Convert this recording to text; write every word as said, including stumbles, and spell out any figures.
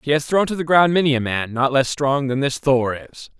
He has thrown to the ground many a man not less strong than this Thor is.